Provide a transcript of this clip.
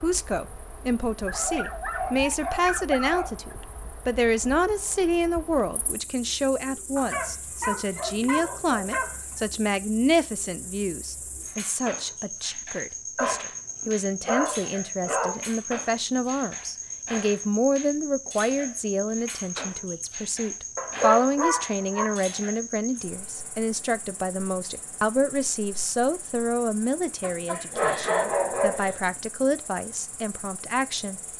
Cusco, in Potosi, may surpass it in altitude, but there is not a city in the world which can show at once such a genial climate, such magnificent views, and such a checkered history. He was intensely interested in the profession of arms, and gave more than the required zeal and attention to its pursuit. Following his training in a regiment of grenadiers, and instructed by the most, Albert received so thorough a military education that by practical advice and prompt action,